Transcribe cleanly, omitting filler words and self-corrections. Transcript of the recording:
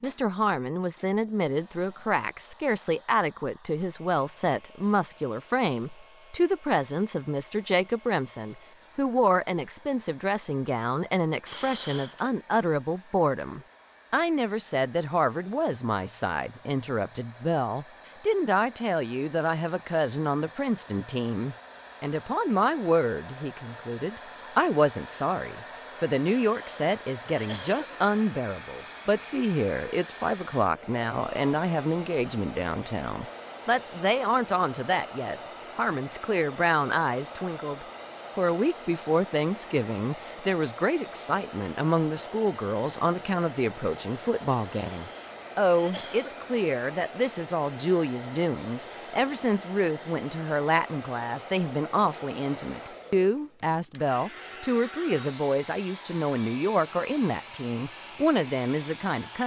Mr. Harmon was then admitted through a crack scarcely adequate to his well-set, muscular frame, to the presence of Mr. Jacob Remsen, who wore an expensive dressing gown and an expression of unutterable boredom. "I never said that Harvard was my side," interrupted Belle. "Didn't I tell you that I have a cousin on the Princeton team? And upon my word," he concluded, "I wasn't sorry, for the New York set is getting just unbearable. But see here, it's 5 o'clock now, and I have an engagement downtown." "But they aren't on to that yet." Harmon's clear brown eyes twinkled. "For a week before Thanksgiving, there was great excitement among the schoolgirls on account of the approaching football game." "Oh, it's clear that this is all Julia's doings. Ever since Ruth went into her Latin class, they have been awfully intimate." "You?" asked Belle. "2 or 3 of the boys I used to know in New York are in that team. One of them is a kind of